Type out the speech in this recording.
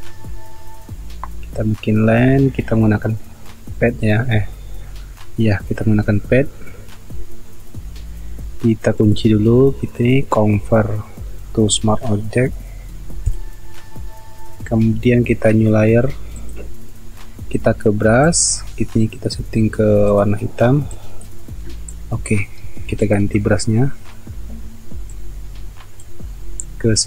Kita bikin land, kita menggunakan pad ya, kita menggunakan pad. Kita kunci dulu, kita convert to smart object, kemudian kita new layer, kita ke brush, kita setting ke warna hitam. Oke, kita ganti brushnya ke